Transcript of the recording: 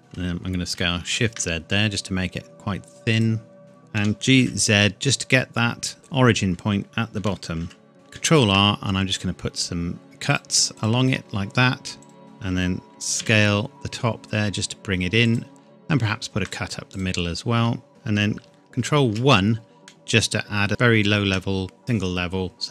I'm going to scale Shift Z there just to make it quite thin. And GZ just to get that origin point at the bottom. Control R, and I'm just going to put some cuts along it like that. And then scale the top there just to bring it in. And perhaps put a cut up the middle as well. And then Control 1 just to add a very low level, single level.